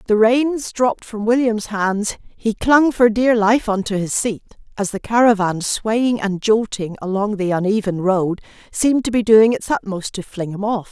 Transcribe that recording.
The reins dropped from William's hands. He clung for dear life onto his seat, as the caravan, swaying and jolting along the uneven road, seemed to be doing its utmost to fling him off.